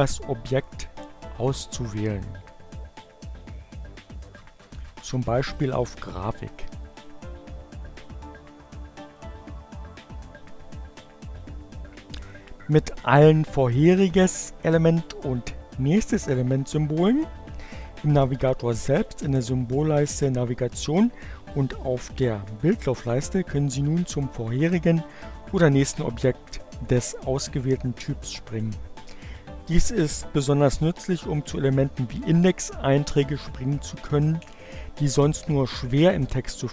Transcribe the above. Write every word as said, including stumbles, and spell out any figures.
das Objekt auszuwählen. Zum Beispiel auf Grafik. Mit allen vorheriges Element und nächstes Element Symbolen im Navigator selbst in der Symbolleiste Navigation und auf der Bildlaufleiste können Sie nun zum vorherigen oder nächsten Objekt des ausgewählten Typs springen. Dies ist besonders nützlich, um zu Elementen wie Index-Einträge springen zu können, die sonst nur schwer im Text zu